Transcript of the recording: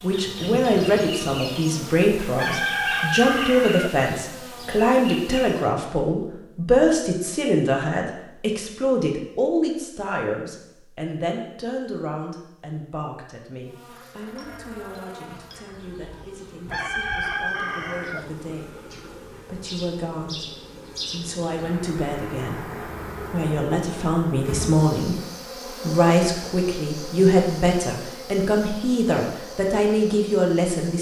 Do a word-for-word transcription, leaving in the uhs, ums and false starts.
which, when I raided some of these brave frogs, jumped over the fence, climbed the telegraph pole, burst its cylinder head, exploded all its tires, and then turned around and barked at me. I went to your lodging to tell you that visiting the sick was part of the work of the day, but you were gone, and so I went to bed again, where your letter found me this morning. Rise quickly, you had better, and come hither, that I may give you a lesson